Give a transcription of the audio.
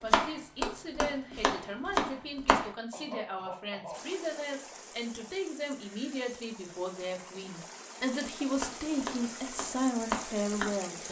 But this incident had determined the Pinkies to consider our friends prisoners and to take them immediately before their queen, and that he was taking a silent farewell